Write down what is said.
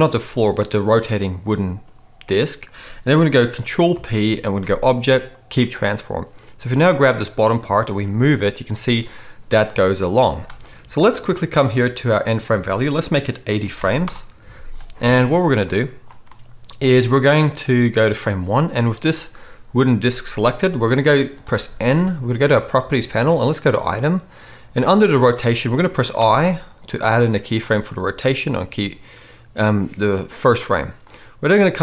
not the floor, but the rotating wooden disc. And then we're going to go Control P and we're going to go Object, Keep Transform. So if we now grab this bottom part and we move it, you can see that goes along. So let's quickly come here to our end frame value. Let's make it 80 frames. And what we're going to do is we're going to go to frame 1, and with this wooden disc selected, we're going to go press N. We're going to go to our properties panel and let's go to item. And under the rotation, we're going to press I to add in a keyframe for the rotation on the first frame. We're then going to come